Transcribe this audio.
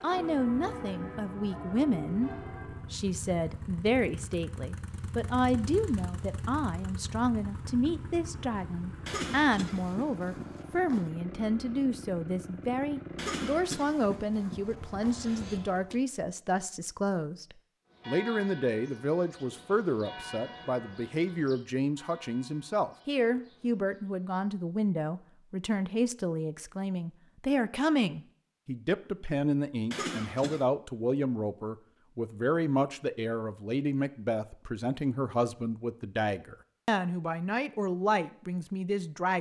"I know nothing of weak women," she said very stately, "but I do know that I am strong enough to meet this dragon, and moreover, firmly intend to do so this very—" The door swung open and Hubert plunged into the dark recess thus disclosed. Later in the day, the village was further upset by the behavior of James Hutchings himself. Here, Hubert, who had gone to the window, returned hastily, exclaiming, "They are coming!" He dipped a pen in the ink and held it out to William Roper with very much the air of Lady Macbeth presenting her husband with the dagger. "Man who by night or light brings me this dragon